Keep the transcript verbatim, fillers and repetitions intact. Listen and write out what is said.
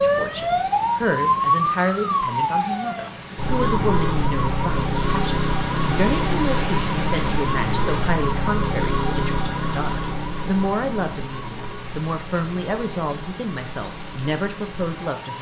fortune, hers as entirely dependent on her mother, who was a woman you know fine and cautious, very ill to consent to a match so highly contrary to the interest of her daughter. The more I loved Amelia, the more firmly I resolved within myself never to propose love to her